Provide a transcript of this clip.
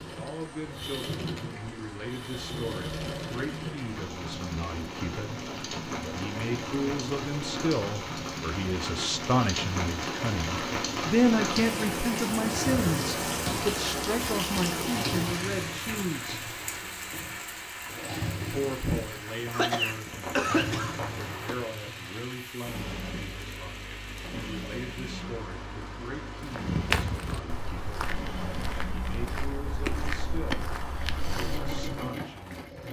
All good children he related this story. Great heed of this naughty Cupid. He made fools of him still, for he is astonishingly cunning. Then I can't repent of my sins, but strike off my feet in the red shoes. Poor boy lay on the earth, and the arrow had really flown in his heart. He related this story with great heed of this naughty Cupid. He made fools of him still, for he is astonishingly